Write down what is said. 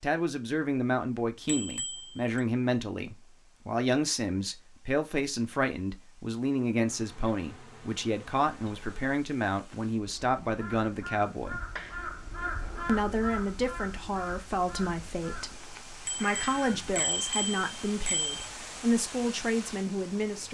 Tad was observing the mountain boy keenly, measuring him mentally, while young Simms, pale-faced and frightened, was leaning against his pony, which he had caught and was preparing to mount when he was stopped by the gun of the cowboy. Another and a different horror fell to my fate. My college bills had not been paid, and the school tradesman who administered